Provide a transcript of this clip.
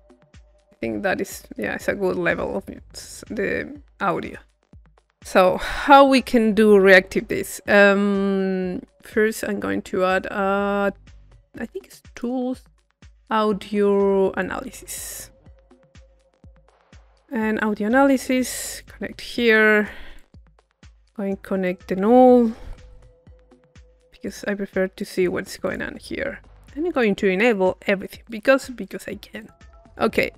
I think that is, yeah, it's a good level of the audio. So how we can do reactive this? First I'm going to add, I think it's tools, audio analysis. And audio analysis, connect here. Going to connect the null, because I prefer to see what's going on here. And I'm going to enable everything because I can. Okay,